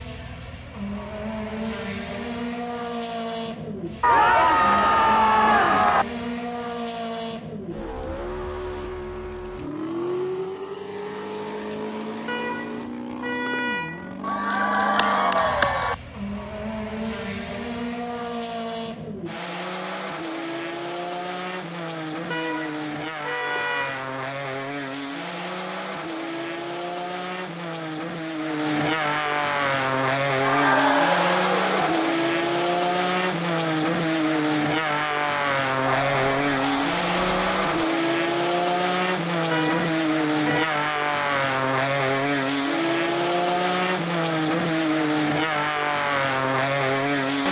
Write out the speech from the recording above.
(no speech)